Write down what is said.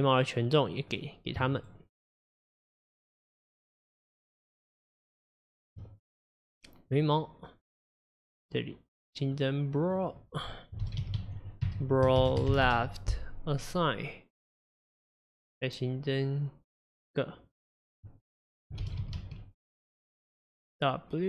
毛的权重也给他们。眉毛这里新增 brow left assign， 再新增个 W